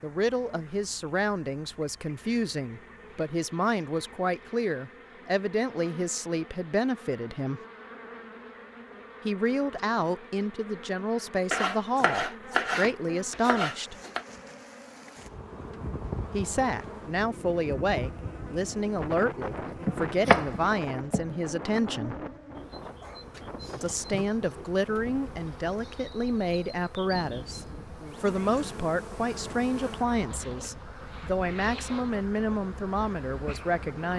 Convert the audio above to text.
The riddle of his surroundings was confusing, but his mind was quite clear. Evidently, his sleep had benefited him. He reeled out into the general space of the hall, greatly astonished. He sat, now fully awake, listening alertly, forgetting the viands in his attention. The stand of glittering and delicately made apparatus, for the most part quite strange appliances, though a maximum and minimum thermometer was recognized.